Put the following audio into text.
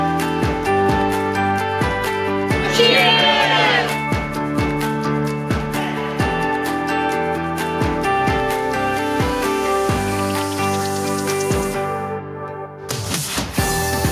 (no speech)